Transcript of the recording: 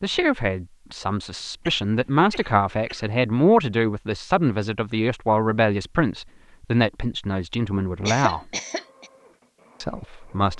The sheriff had some suspicion that Master Carfax had had more to do with this sudden visit of the erstwhile rebellious prince than that pinch-nosed gentleman would allow. Master